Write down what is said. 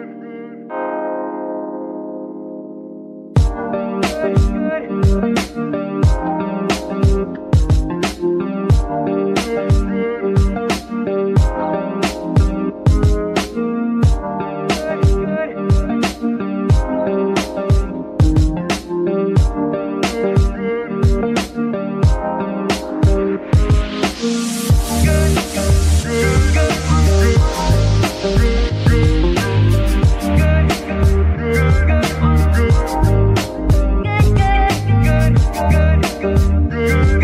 (no speech)